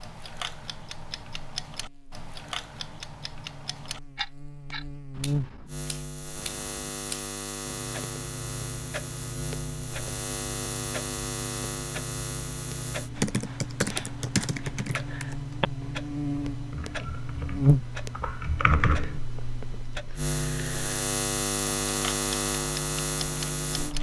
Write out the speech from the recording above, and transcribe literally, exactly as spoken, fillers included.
(no speech)